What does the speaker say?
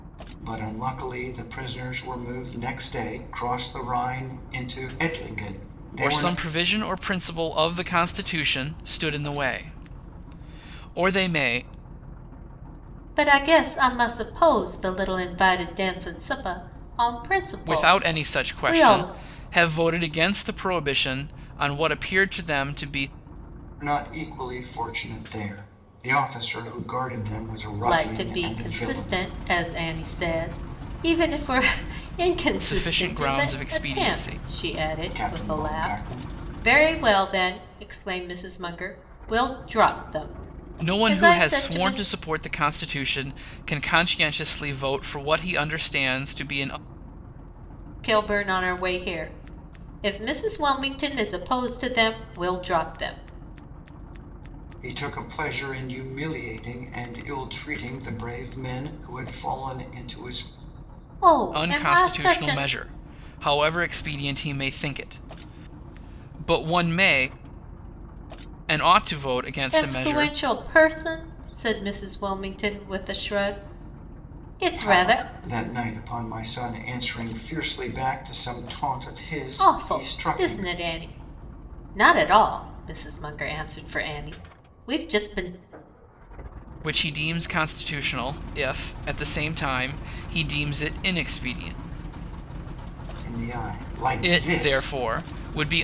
But unluckily, the prisoners were moved next day across the Rhine into Ettlingen. Or some provision or principle of the Constitution stood in the way. Or they may... But I guess I must oppose the little invited dance and supper on principle. Without any such question, have voted against the prohibition on what appeared to them to be... Not equally fortunate there. The officer who guarded them was a ruffian and a villain. Like to be consistent, as Annie says, even if we're inconsistent. Sufficient grounds of expediency, she added with a laugh. Very well then, exclaimed Mrs. Munger. We'll drop them. No one who has sworn to support the Constitution can conscientiously vote for what he understands to be an... Kilburn on our way here. If Mrs. Wilmington is opposed to them, we'll drop them. He took a pleasure in humiliating and ill-treating the brave men who had fallen into his unconstitutional measure, however expedient he may think it. But one may and ought to vote against a measure... Influential person, said Mrs. Wilmington with a shrug. It's rather... That night, upon my son answering fiercely back to some taunt of his, awful, he struck him. Isn't it, Annie? Not at all, Mrs. Munger answered for Annie. We've just been... Which he deems constitutional, if, at the same time, he deems it inexpedient. In the eye, like this. It, therefore, would be